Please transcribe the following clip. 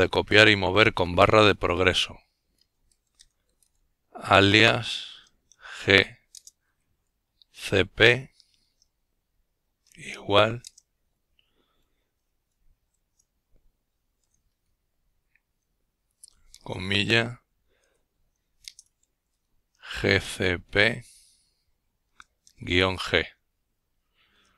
de copiar y mover con barra de progreso. Alias gcp igual comilla gcp-g.